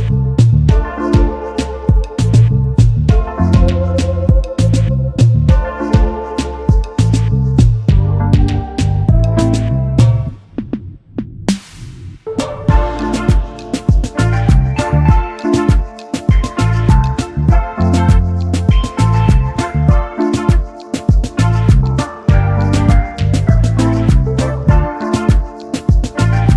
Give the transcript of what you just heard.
(no speech)